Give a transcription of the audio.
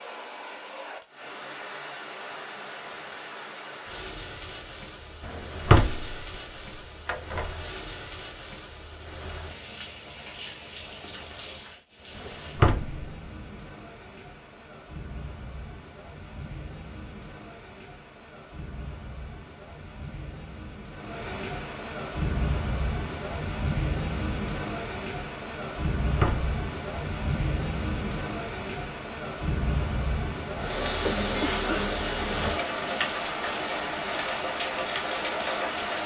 (no speech)